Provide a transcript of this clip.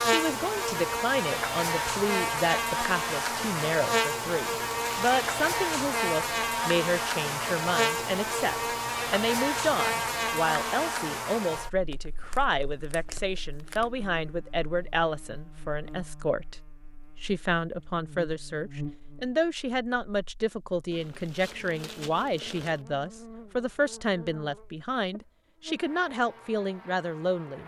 She was going to decline it on the plea that the path was too narrow for 3, but something in his look made her change her mind and accept, and they moved on, while Elsie, almost ready to cry with vexation, fell behind with Edward Allison for an escort. She found upon further search, and though she had not much difficulty in conjecturing why she had thus, for the first time, been left behind, she could not help feeling rather lonely